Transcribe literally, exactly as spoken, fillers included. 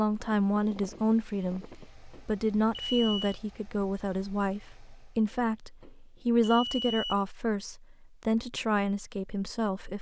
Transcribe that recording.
long time wanted his own freedom, but did not feel that he could go without his wife. In fact, he resolved to get her off first, then to try and escape himself if